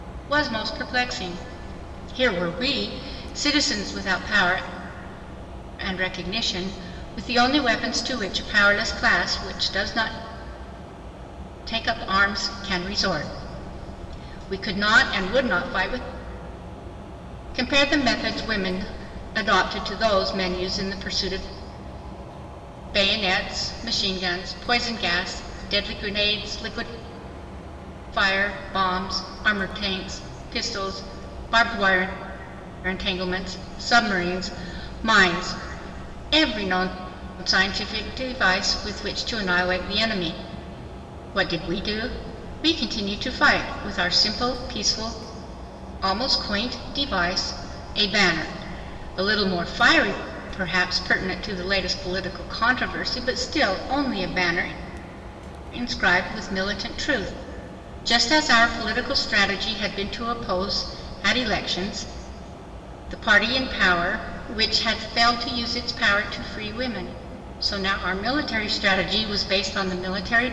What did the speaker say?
was most perplexing. Here were we, citizens without power and recognition, with the only weapons to which a powerless class which does not take up arms can resort. We could not and would not fight with. Compare the methods women adopted to those men use in the pursuit of bayonets, machine guns, poison gas, deadly grenades, liquid fire, bombs, armored tanks, pistols, barbed wire entanglements, submarines, mines, every known scientific device with which to annihilate the enemy. What did we do? We continued to fight with our simple, peaceful, almost quaint device, a banner. A little more fiery, perhaps pertinent to the latest political controversy, but still only a banner inscribed with militant truth. Just as our political strategy had been to oppose, at elections, the party in power which had failed to use its power to free women. So now our military strategy was based on the military